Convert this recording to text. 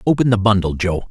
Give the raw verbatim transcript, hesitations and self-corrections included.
Open the bundle, Joe.